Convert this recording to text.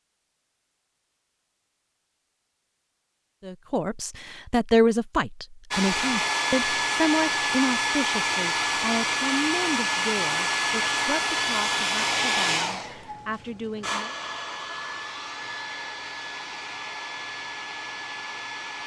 The corpse that there was a fight, and it ended somewhat inauspiciously by a tremendous door which swept across the Havana after doing